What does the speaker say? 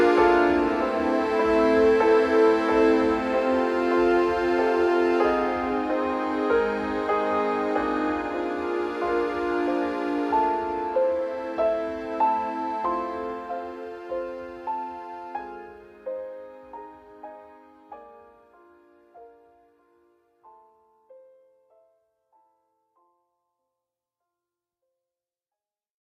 (no speech)